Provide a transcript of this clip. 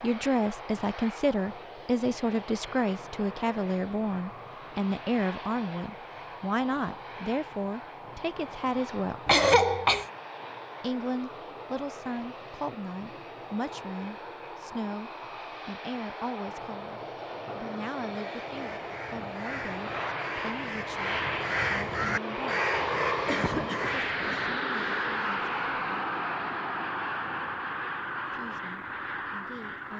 Your dress, as I consider, is a sort of disgrace to a cavalier born, and the heir of Arnwood. Why not, therefore, take its hat as well? England, little sun, cold night, much rain, snow, and air always cold. But now I live with you, have warm bed, plenty victual, love and warm beds, and shall be kissed by so many who once hated me. Excuse me. Indeed, I